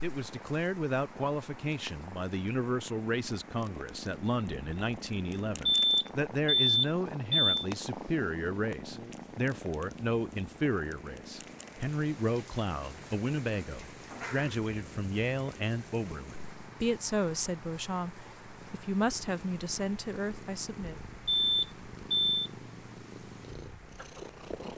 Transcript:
It was declared without qualification by the Universal Races Congress at London in 1911 that there is no inherently superior race, therefore no inferior race. Henry Rowe Cloud, a Winnebago, graduated from Yale and Oberlin. Be it so, said Beauchamp. If you must have me descend to earth, I submit.